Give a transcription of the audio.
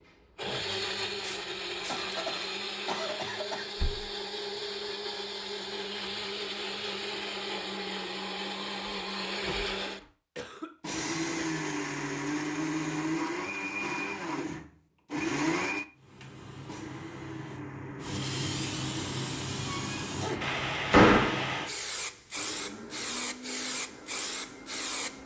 (no speech)